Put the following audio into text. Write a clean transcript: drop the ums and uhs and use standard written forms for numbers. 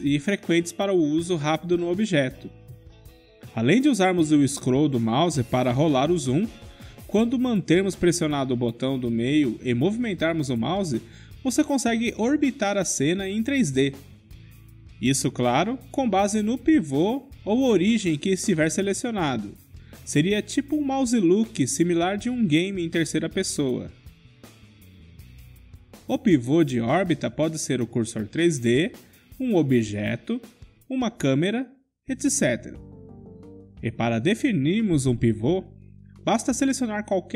e frequentes para o uso rápido no objeto. Além de usarmos o scroll do mouse para rolar o zoom, quando mantermos pressionado o botão do meio e movimentarmos o mouse, você consegue orbitar a cena em 3D. Isso, claro, com base no pivô ou origem que estiver selecionado. Seria tipo um mouse look similar de um game em terceira pessoa. O pivô de órbita pode ser o cursor 3D, um objeto, uma câmera, etc. E para definirmos um pivô, basta selecionar qualquer